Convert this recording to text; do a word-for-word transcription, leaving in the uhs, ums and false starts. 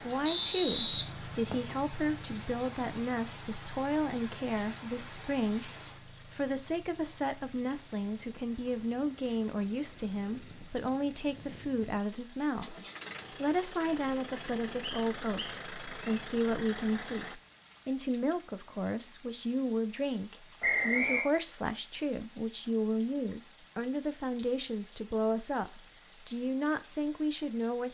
Why, too, did he help her to build that nest with toil and care this spring, for the sake of a set of nestlings who can be of no gain or use to him, but only take the food out of his mouth? Let us lie down at the foot of this old oak, and see what we can see. Into milk, of course, which you will drink, and into horseflesh, too, which you will use, under the foundations to blow us up. Do you not think we should know what